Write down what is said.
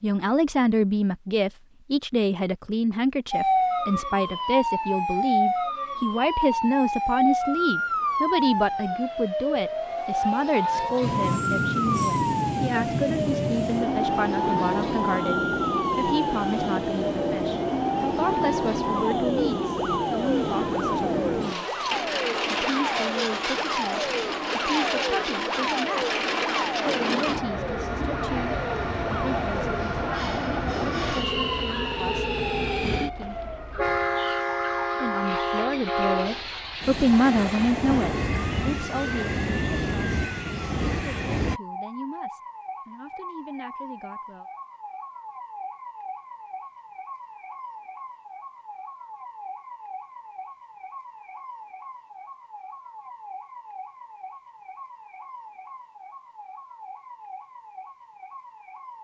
Young Alexander B. McGiff each day had a clean handkerchief. In spite of this, if you'll believe, he wiped his nose upon his sleeve. Nobody but a goop would do it. His mother'd scold him if she knew it. He asked couldn't he sleep in the fish pond at the bottom of the garden if he promised not to eat the fish. How thoughtless was Roberto Leeds, the only thoughtless child around. He teased the little pussycat. He teased the puppy, think of that. He would tease the sister too. Every boy's a teaser. Every sister playing fuss and peeking. And on the floor he'd throw it, hoping mother wouldn't know it. Oops, all day he made a fuss. If you're going to, then you must. And often even after they got well.